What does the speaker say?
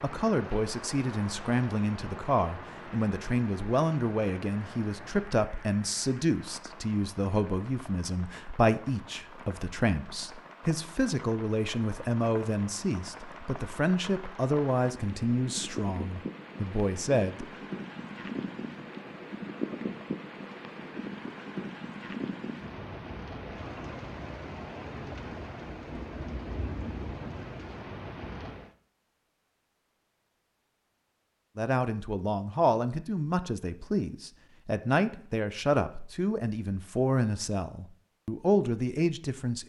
A colored boy succeeded in scrambling into the car, and when the train was well underway again, he was tripped up and seduced, to use the hobo euphemism, by each of the tramps. His physical relation with M.O. then ceased, but the friendship otherwise continues strong. The boy said, let out into a long hall and can do much as they please. At night they are shut up, 2 and even 4 in a cell. Through older, the age difference